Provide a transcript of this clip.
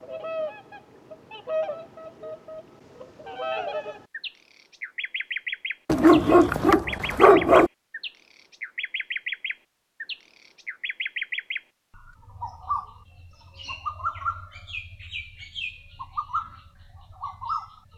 (no speech)